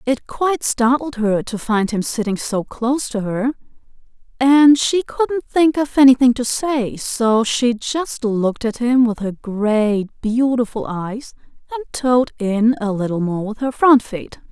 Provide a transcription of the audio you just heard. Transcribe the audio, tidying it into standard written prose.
It quite startled her to find him sitting so close to her, and she couldn't think of anything to say, so she just looked at him with her great, beautiful eyes and toed in a little more with her front feet.